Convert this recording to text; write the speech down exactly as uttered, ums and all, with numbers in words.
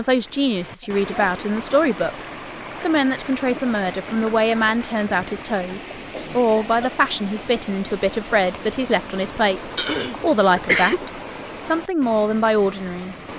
of those geniuses you read about in the storybooks, the men that can trace a murder from the way a man turns out his toes, or by the fashion he's bitten into a bit of bread that he's left on his plate, or the like of that. Something more than by ordinary,